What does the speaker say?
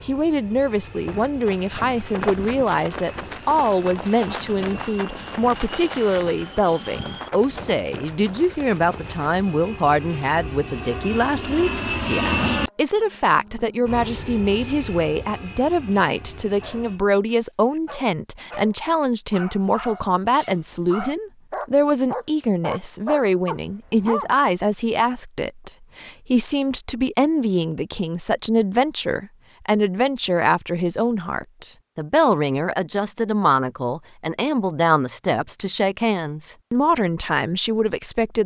He waited nervously, wondering if Hyacinth would realize that all was meant to include more particularly Belvane. "Oh, say, did you hear about the time Will Hardon had with the Dicky last week?" he asked. "Is it a fact that your Majesty made his way at dead of night to the King of Barodia's own tent and challenged him to mortal combat and slew him?" There was an eagerness, very winning, in his eyes as he asked it. He seemed to be envying the king such an adventure after his own heart. The bell ringer adjusted a monocle and ambled down the steps to shake hands. In modern times she would have expected